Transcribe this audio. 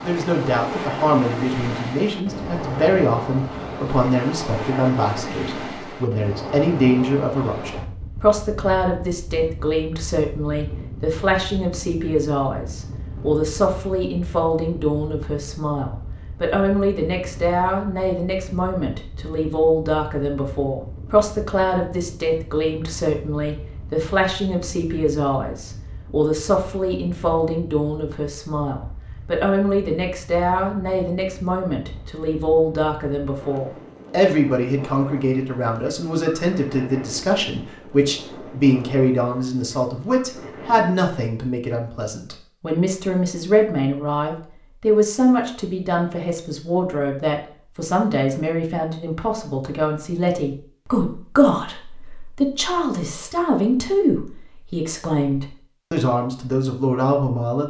There is no doubt that the harmony between two nations depends very often upon their respective ambassadors, when there is any danger of eruption. Across the cloud of this death gleamed certainly the flashing of Sepia's eyes, or the softly enfolding dawn of her smile, but only the next hour, nay, the next moment, to leave all darker than before. Across the cloud of this death gleamed certainly the flashing of Sepia's eyes, or the softly enfolding dawn of her smile, but only the next hour, nay, the next moment, to leave all darker than before. Everybody had congregated around us and was attentive to the discussion, which, being carried on as in the salt of wit, had nothing to make it unpleasant. When Mr. and Mrs. Redmayne arrived, there was so much to be done for Hesper's wardrobe that, for some days, Mary found it impossible to go and see Letty. "Good God! The child is starving too!" he exclaimed. His arms to those of Lord Albemarle